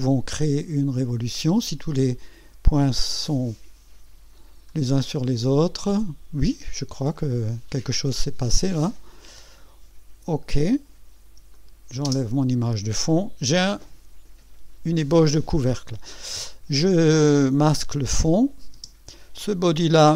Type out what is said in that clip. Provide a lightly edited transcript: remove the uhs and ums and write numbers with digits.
vont créer une révolution si tous les points sont les uns sur les autres. Oui, je crois que quelque chose s'est passé là. Ok. J'enlève mon image de fond. J'ai une ébauche de couvercle. Je masque le fond. Ce body là,